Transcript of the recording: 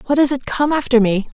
Why does it come after me?